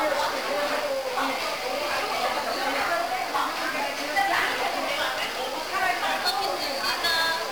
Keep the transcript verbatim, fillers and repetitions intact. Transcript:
(no speech)